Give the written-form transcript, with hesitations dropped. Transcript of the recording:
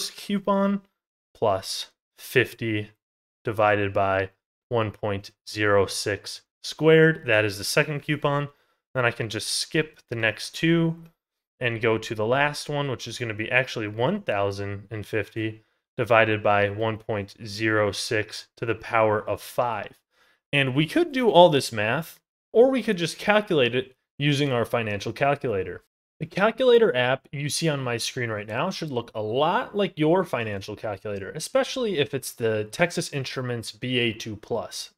coupon plus 50 divided by 1.06 squared. That is the second coupon. Then I can just skip the next two and go to the last one, which is going to be actually 1,050 divided by 1.06 to the power of 5. And we could do all this math, or we could just calculate it using our financial calculator. The calculator app you see on my screen right now should look a lot like your financial calculator, especially if it's the Texas Instruments BA2 Plus.